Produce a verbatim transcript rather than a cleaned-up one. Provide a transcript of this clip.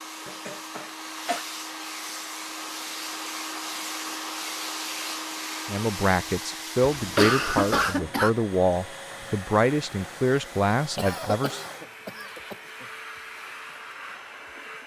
Panel brackets filled the greater part of the further wall, the brightest and clearest glass I've ever seen.